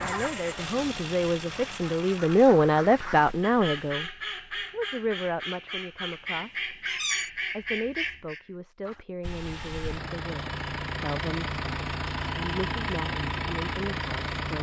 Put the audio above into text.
I know there's a home 'cause they was a-fixin' to leave the mill when I left 'bout an hour ago. Was the river out much when you come across? As the native spoke, he was still peering uneasily into the woods. Tell them Mrs. Matthews coming from the house